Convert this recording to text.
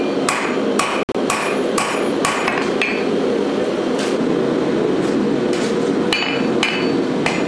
(no speech)